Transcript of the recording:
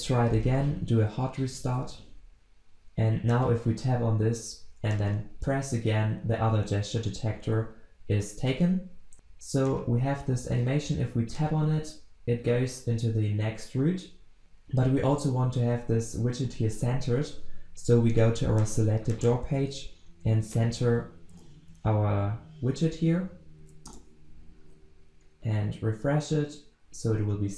try it again, do a hot restart. And now if we tap on this and then press again, the other gesture detector is taken. So we have this animation. If we tap on it, it goes into the next route. But we also want to have this widget here centered. So we go to our selected door page and center our widget here and refresh it so it will be